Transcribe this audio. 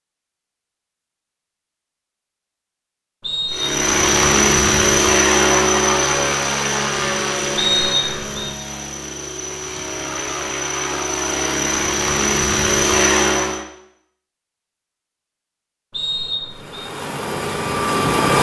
(no speech)